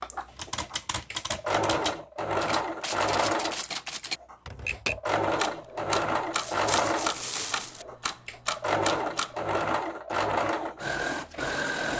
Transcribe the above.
(no speech)